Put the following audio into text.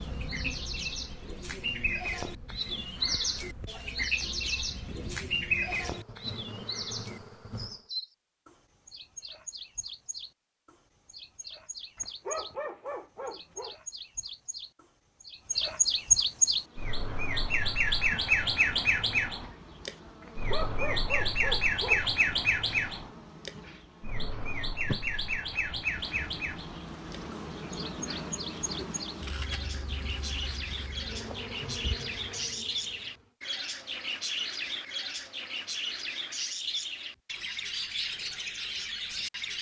(no speech)